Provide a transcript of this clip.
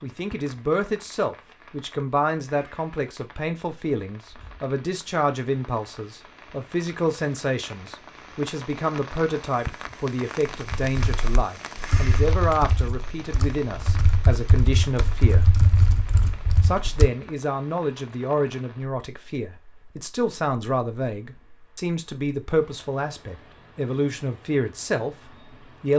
We think it is birth itself which combines that complex of painful feelings, of a discharge of impulses, of physical sensations, which has become the prototype for the effect of danger to life, and is ever after repeated within us as a condition of fear. Such, then, is our knowledge of the origin of neurotic fear. It still sounds rather vague. It seems to be the purposeful aspect, evolution of fear itself, the